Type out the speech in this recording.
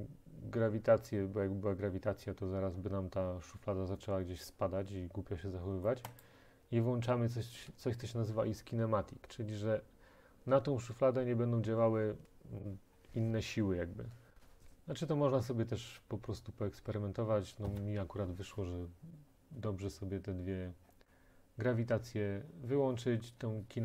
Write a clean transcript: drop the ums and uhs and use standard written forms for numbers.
grawitację, bo jak była grawitacja, to zaraz by nam ta szuflada zaczęła gdzieś spadać i głupio się zachowywać. I włączamy coś, co się nazywa iskinematic, czyli że na tą szufladę nie będą działały inne siły jakby. Znaczy to można sobie też po prostu poeksperymentować. No mi akurat wyszło, że dobrze sobie te dwie grawitacje wyłączyć, tą